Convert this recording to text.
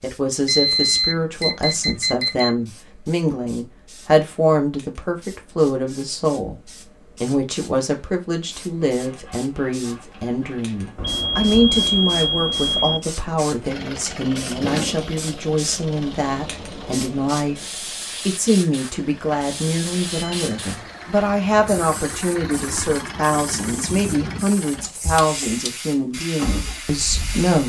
It was as if the spiritual essence of them, mingling, had formed the perfect fluid of the soul, in which it was a privilege to live and breathe and dream. I mean to do my work with all the power there is in me, and I shall be rejoicing in that and in life. It's in me to be glad merely that I'm living. But I have an opportunity to serve thousands, maybe hundreds of thousands of human beings. No,